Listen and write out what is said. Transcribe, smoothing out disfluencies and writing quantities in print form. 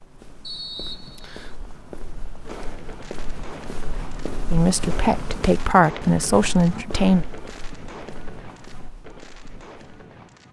Mr. Peck to take part in a social entertainment.